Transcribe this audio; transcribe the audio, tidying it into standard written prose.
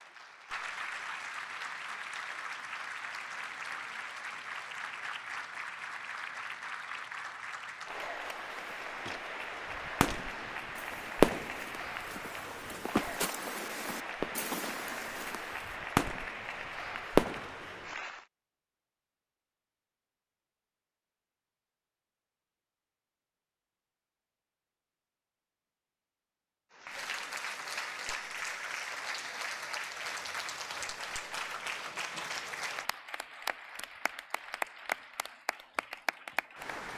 (no speech)